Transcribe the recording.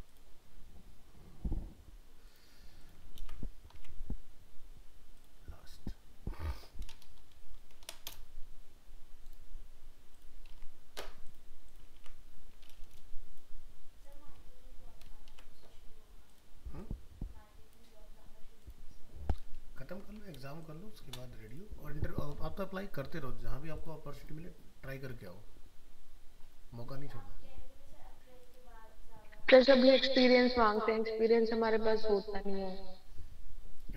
खत्म कर लो, एग्ज़ाम कर लो, उसके बाद रेडियो और इंटरव्यू आप तो अप्लाई करते रहो, जहाँ भी आपको अपॉर्चुनिटी मिले ट्राई करके आओ, मौका नहीं छोड़ना। जैसे अभी एक्सपीरियंस मांगते हैं, एक्सपीरियंस हमारे पास होता नहीं है।